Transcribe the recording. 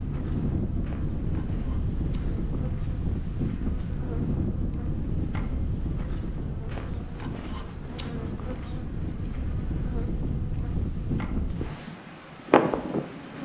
(no speech)